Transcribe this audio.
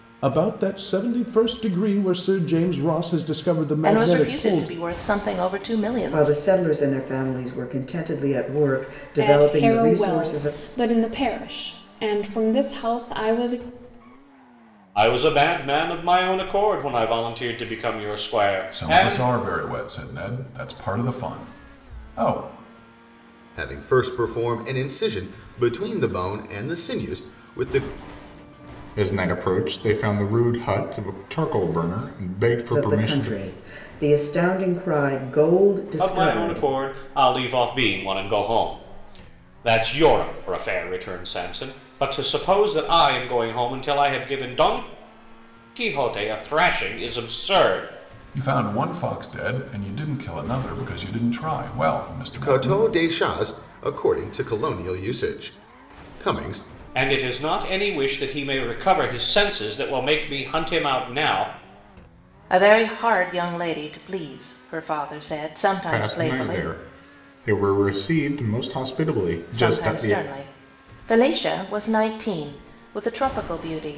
About that 71st degree where Sir James Ross has discovered the magnetic pull. And was reputed to be worth something over $2 million. While the settlers and their families were contentedly at work, developing the resources of... But in the parish. And from this house I was a bad man of my own accord when I volunteered to become your squire. Some of us are very wet, said Ned. That's part of the fun. Oh. Having first performed an incision between the bone and the sinews with the... As night approached, they found the rude hut of a charcoal burner and begged for permission to... The astounding cry, gold discovered... Of my own accord, I'll leave off being one and go home. That's your affair, returned Samson. But to suppose that I am going home until I have given Don Quixote a thrashing is absurd. You found one fox dead, and you didn't kill another because you didn't try. Well, Mr. Coteau des Chats, according to colonial usage. Cummings. And it is not any wish that he may recover his senses that will make me hunt him out now. A very hard young lady to please, her father said, sometimes playfully. They were received most hospitably, sometimes sternly. Felicia was 19, with a tropical beauty.